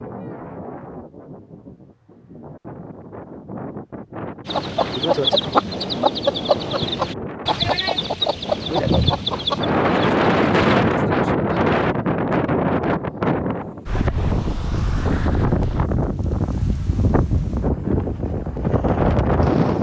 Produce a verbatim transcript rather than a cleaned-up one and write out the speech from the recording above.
(no speech)